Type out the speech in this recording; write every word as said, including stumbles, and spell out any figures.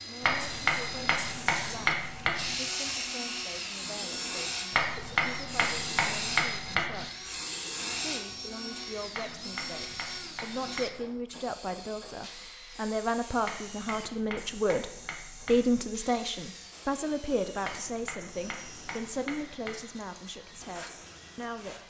Mas Superman, hiçbir sequência de novelas fez significado continuity construct. These belonging to the old Rexton estate had not yet been rooted up by the builder, and they ran a path through the heart of the miniature wood, leading to the station. Basil appeared about to say something, then suddenly closed his mouth and shook his head. Now, Rich,